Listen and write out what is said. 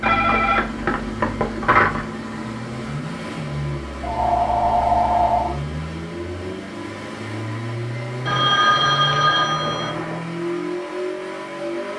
(no speech)